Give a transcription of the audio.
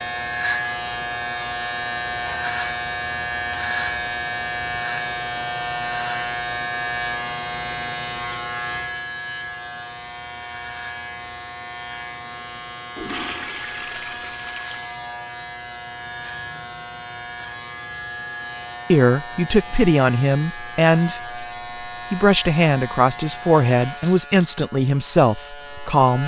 Here, you took pity on him, and he brushed a hand across his forehead and was instantly himself, calm